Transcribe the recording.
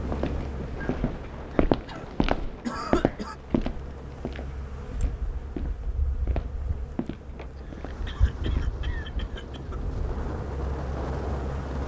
(no speech)